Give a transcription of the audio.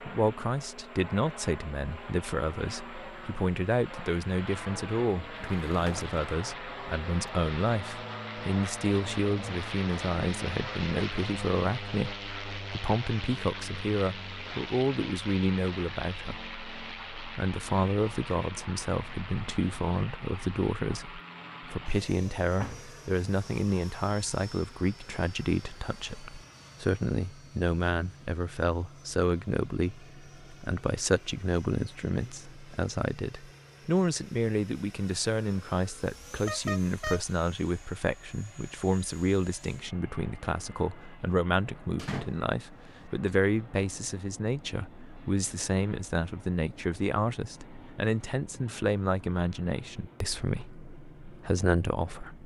While Christ did not say to men, live for others, he pointed out that there was no difference at all between the lives of others and one's own life. In the steel shields of Athena's eyes there had been no pity for Arachne. The pomp and peacocks of Hera were all that was really noble about her, and the father of the gods himself had been too fond of the daughters. For pity and terror, there is nothing in the entire cycle of Greek tragedy to touch it. Certainly, no man ever fell so ignobly, and by such ignoble instruments, as I did. Nor is it merely that we can discern in Christ that close union of personality with perfection, which forms the real distinction between the classical and romantic movement in life, but the very basis of his nature was the same as that of the nature of the artist. An intense and flame-like imagination, this for me, has none to offer.